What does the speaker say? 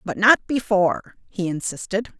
But not before, he insisted.